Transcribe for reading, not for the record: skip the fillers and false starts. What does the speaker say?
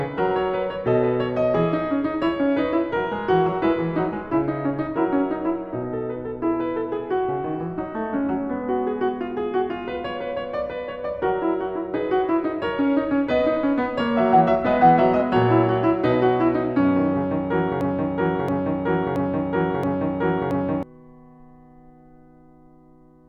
(no speech)